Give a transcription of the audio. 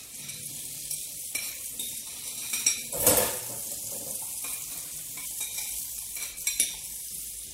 (no speech)